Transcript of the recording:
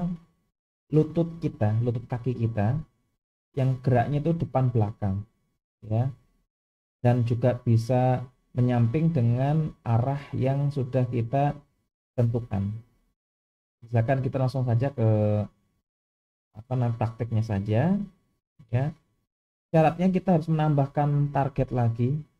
lutut kaki kita yang geraknya itu depan belakang ya, dan juga bisa menyamping dengan arah yang sudah kita tentukan. Misalkan kita langsung saja ke prakteknya saja ya. Syaratnya kita harus menambahkan target lagi